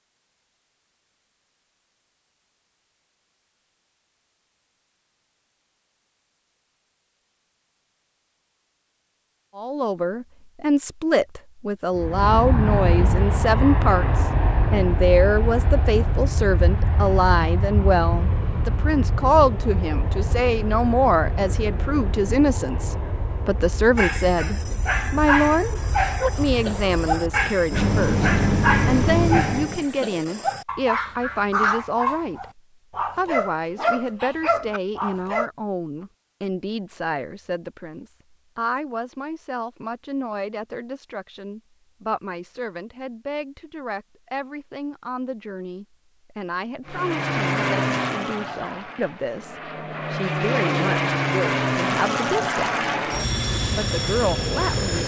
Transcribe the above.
all over and split with a loud noise in 7 parts, and there was the faithful servant alive and well. The prince called to him to say no more, as he had proved his innocence, but the servant said, "My lord, let me examine this carriage first, and then you can get in if I find it is all right. Otherwise we had better stay in our own." "Indeed, sire," said the prince, "I was myself much annoyed at their destruction, but my servant had begged to direct everything on the journey, and I had promised him that he should do so. Of this she very much wished to have the distaff, but the girl flatly